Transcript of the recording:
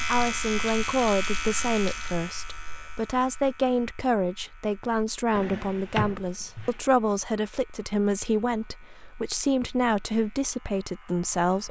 Alice and Glencora did the same at first, but as they gained courage they glanced round upon the gamblers. Troubles had afflicted him as he went, which seemed now to have dissipated themselves